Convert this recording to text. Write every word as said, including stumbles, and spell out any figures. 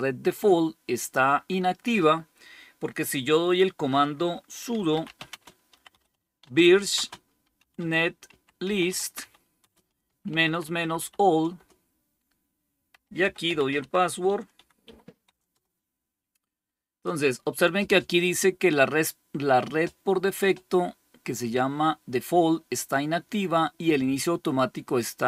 red default está inactiva, porque si yo doy el comando sudo virch netlist menos menos all y aquí doy el password, entonces observen que aquí dice que la red, la red por defecto que se llama default está inactiva y el inicio automático está